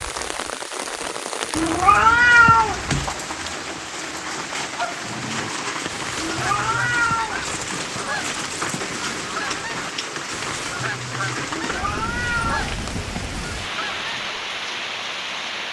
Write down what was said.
(no speech)